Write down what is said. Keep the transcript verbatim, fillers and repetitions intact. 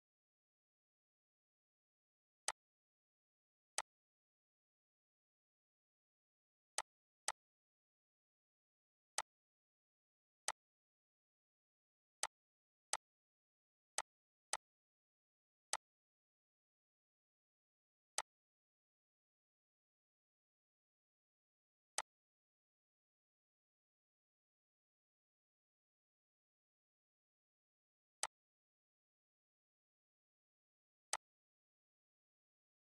(no speech)